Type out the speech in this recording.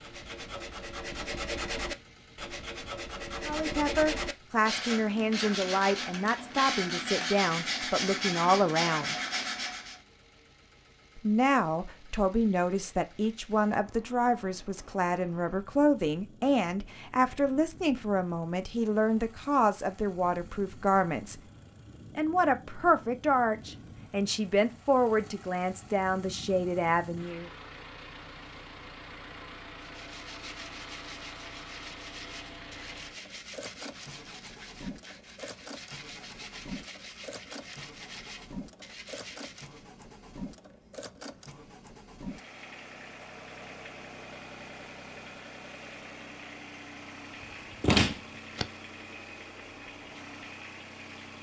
Polly Pepper, clasping her hands in delight and not stopping to sit down, but looking all around. Now, Toby noticed that each one of the drivers was clad in rubber clothing, and, after listening for a moment, he learned the cause of their waterproof garments. And what a perfect arch! And she bent forward to glance down the shaded avenue.